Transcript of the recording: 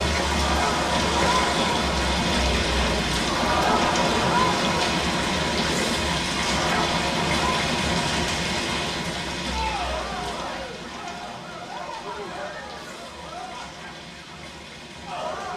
(no speech)